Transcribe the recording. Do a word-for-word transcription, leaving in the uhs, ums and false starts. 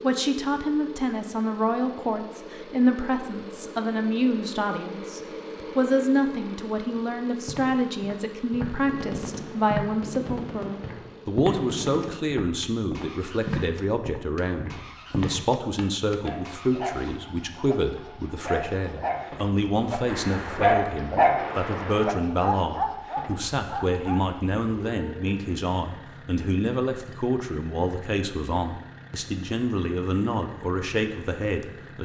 What she taught him of tennis on the royal courts in the presence of an amused audience was as nothing to what he learned of strategy as it can be practised by a whimsical girl. The water was so clear and smooth it reflected every object around, and the spot was encircled with fruit trees which quivered with the fresh air. Only one face never failed him, that of Bertrand Ballard, who sat where he might now and then meet his eye, and who never left the courtroom while the case was on. Consisted generally of a nod or a shake of the head, a